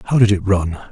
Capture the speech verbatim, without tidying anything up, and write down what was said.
How did it run?